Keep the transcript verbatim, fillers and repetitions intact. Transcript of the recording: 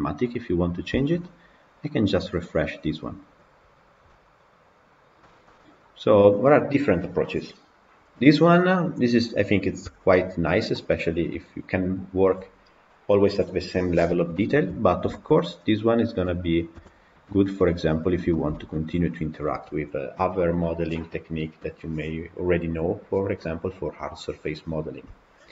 If you want to change it, I can just refresh this one. So what are different approaches? This one, uh, this is, I think it's quite nice, especially if you can work always at the same level of detail. But of course, this one is going to be good, for example, if you want to continue to interact with uh, other modeling technique that you may already know, for example, for hard surface modeling.